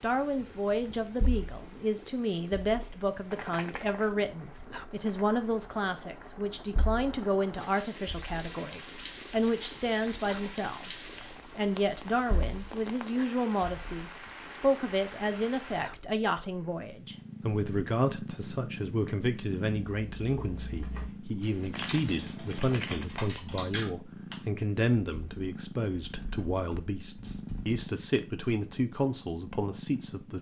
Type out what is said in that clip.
Darwin's Voyage of the Beagle is to me the best book of the kind ever written. It is one of those classics which decline to go into artificial categories, and which stand by themselves; and yet Darwin, with his usual modesty, spoke of it as in effect a yachting voyage. And with regard to such as were convicted of any great delinquency, he even exceeded the punishment appointed by law, and condemned them to be exposed to wild beasts. He used to sit between the two consuls upon the seats of the